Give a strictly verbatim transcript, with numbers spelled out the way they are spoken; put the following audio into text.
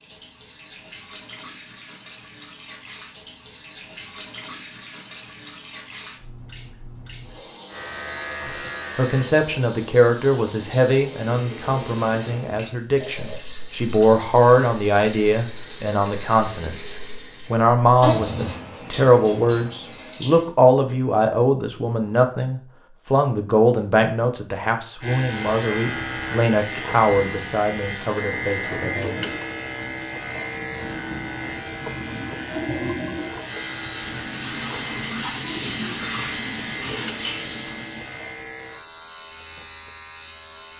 Her conception of the character was as heavy and uncompromising as her diction. She bore hard on the idea and on the consonants. When Armand, with the terrible words, "Look, all of you, I owe this woman nothing," flung the gold and banknotes at the half-swooning Marguerite, Lena cowered beside me and covered her face with her hands.